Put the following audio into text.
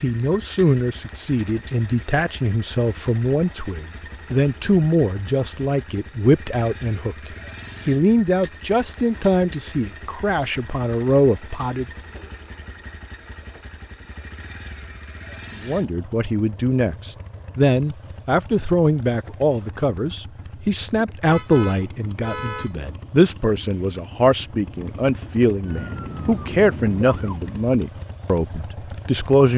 He no sooner succeeded in detaching himself from one twig than two more just like it whipped out and hooked him. He leaned out just in time to see it crash upon a row of potted. He wondered what he would do next. Then, after throwing back all the covers, he snapped out the light and got into bed. This person was a harsh-speaking, unfeeling man who cared for nothing but money. Disclosure